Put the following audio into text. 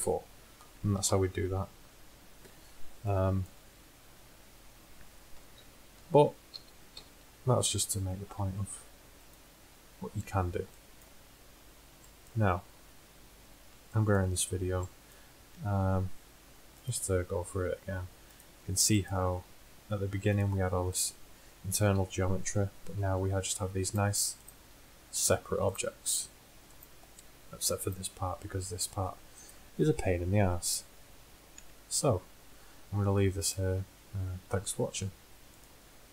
4. And that's how we do that. But that's just to make the point of what you can do. Now, I'm going to end this video just to go through it again. You can see how at the beginning we had all this internal geometry, but now we just have these nice separate objects, except for this part, because this part is a pain in the ass. So I'm going to leave this here. Thanks for watching.